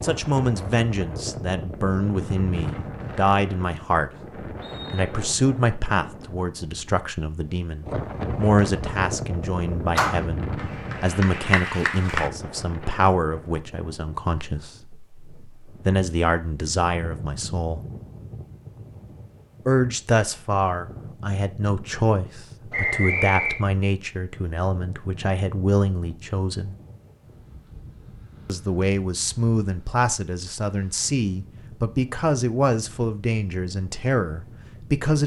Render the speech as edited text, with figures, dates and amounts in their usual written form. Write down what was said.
Such moments vengeance that burned within me died in my heart, and I pursued my path towards the destruction of the demon, more as a task enjoined by heaven, as the mechanical impulse of some power of which I was unconscious, than as the ardent desire of my soul. Urged thus far, I had no choice but to adapt my nature to an element which I had willingly chosen. As the way was smooth and placid as a southern sea, but because it was full of dangers and terror, because